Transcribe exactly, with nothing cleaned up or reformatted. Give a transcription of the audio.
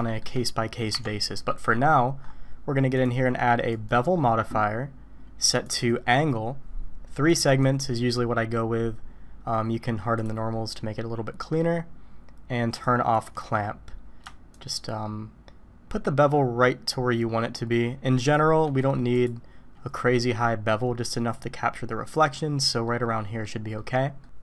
on a case-by-case basis. But for now, we're going to get in here and add a bevel modifier set to angle. Three segments is usually what I go with. Um, you can harden the normals to make it a little bit cleaner, and turn off clamp. Just um, put the bevel right to where you want it to be. In general, we don't need a crazy high bevel, just enough to capture the reflections, so right around here should be okay.